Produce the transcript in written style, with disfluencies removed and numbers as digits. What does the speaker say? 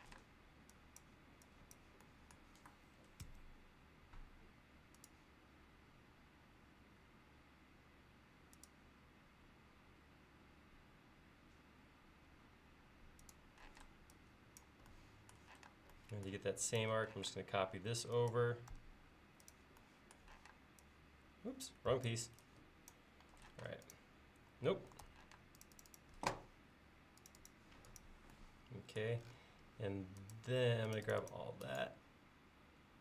And to get that same arc, I'm just going to copy this over. Oops, wrong piece. All right. Nope. Okay. And then I'm going to grab all that.